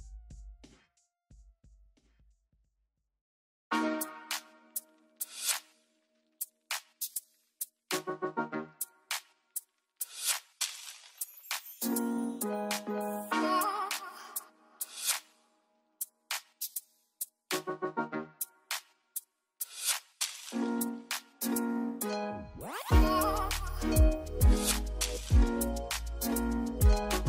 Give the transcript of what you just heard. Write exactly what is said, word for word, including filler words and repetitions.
(no speech)